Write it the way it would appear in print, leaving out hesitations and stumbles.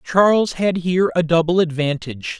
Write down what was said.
Charles had here a double advantage.